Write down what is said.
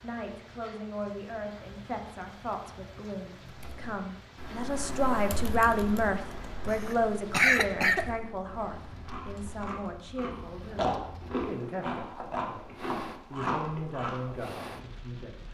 Night closing o'er the earth infects our thoughts with gloom. Come, let us strive to rally mirth, where glows a clear and tranquil hearth, in some more cheerful room.